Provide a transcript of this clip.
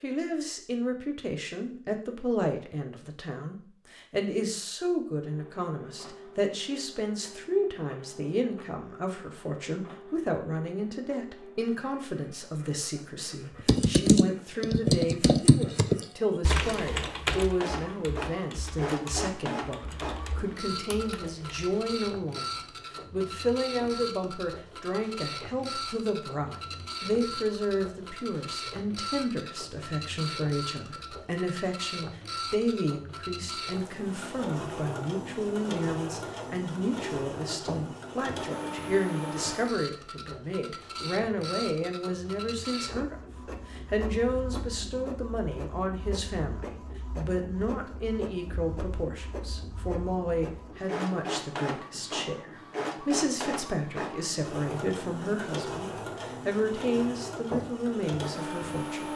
She lives in reputation at the polite end of the town, and is so good an economist that she spends 3 times the income of her fortune without running into debt. In confidence of this secrecy, she went through the day from 4 till the squire, who was now advanced into the 2nd book, could contain his joy no longer, but filling out a bumper, drank a health to the bride. They preserved the purest and tenderest affection for each other, an affection daily increased and confirmed by mutual endearments and mutual esteem. Black George, hearing the discovery that had been made, ran away and was never since heard of, and Jones bestowed the money on his family, but not in equal proportions, for Molly had much the greatest share. Mrs. Fitzpatrick is separated from her husband, and retains the little remains of her fortune.